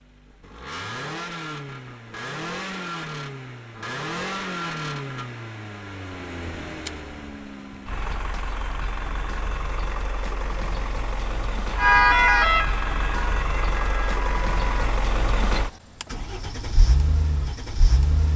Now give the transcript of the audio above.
(no speech)